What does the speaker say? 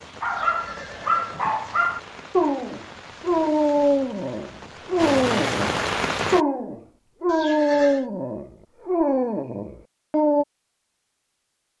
(no speech)